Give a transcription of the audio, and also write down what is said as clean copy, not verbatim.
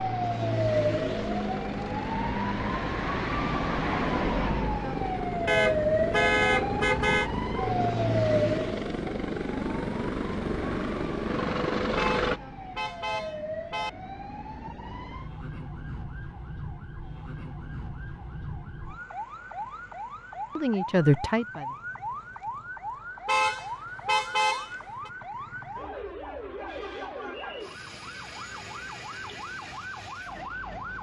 Holding each other tight by the